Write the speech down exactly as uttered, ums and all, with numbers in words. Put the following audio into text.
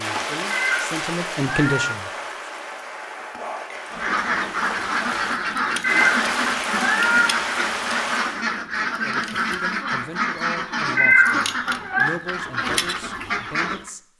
Sentiment and condition. Adventure all and lost nobles and brothers, bandits